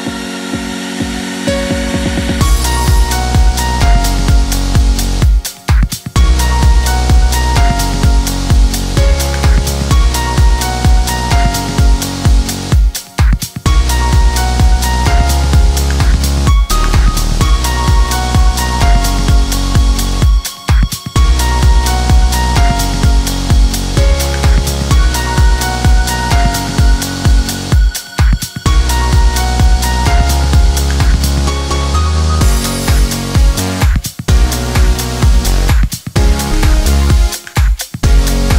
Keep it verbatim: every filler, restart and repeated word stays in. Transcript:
(no speech)